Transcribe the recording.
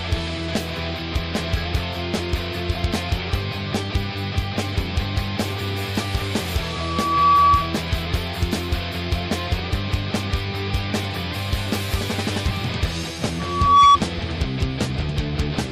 (no speech)